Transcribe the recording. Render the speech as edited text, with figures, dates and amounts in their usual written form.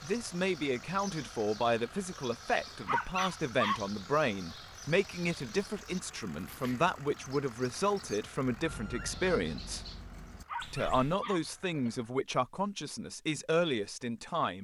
This may be accounted for by the physical effect of the past event on the brain, making it a different instrument from that which would have resulted from a different experience. Are not those things of which our consciousness is earliest in time,